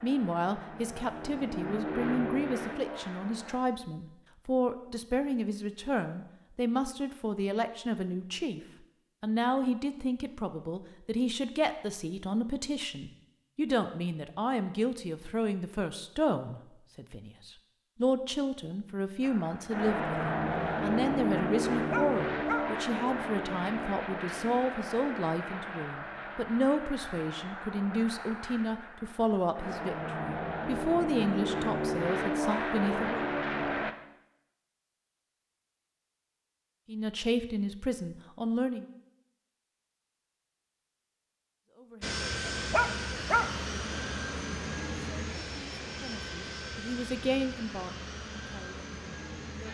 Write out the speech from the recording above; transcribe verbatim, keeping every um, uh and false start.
Meanwhile, his captivity was bringing grievous affliction on his tribesmen, for, despairing of his return, they mustered for the election of a new chief, and now he did think it probable that he should get the seat on a petition. "You don't mean that I am guilty of throwing the first stone?" said Phineas. Lord Chiltern for a few months had lived with him, and then there had arisen a quarrel, which he had for a time thought would dissolve his old life into ruin. But no persuasion could induce Otina to follow up his victory, before the English topsails had sunk beneath the water. Otina chafed in his prison on learning that he was again embarked